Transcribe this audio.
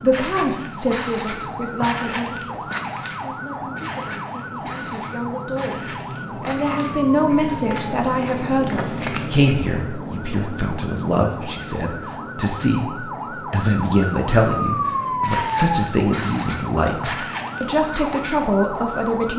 "The Count," said Gilbert, with laughing emphasis, "has not been visible since he entered yonder door, and there has been no message that I have heard of." "I came here, you pure fountain of love," she said, "to see, as I began by telling you, what such a thing as you was like." "Just take the trouble of admitting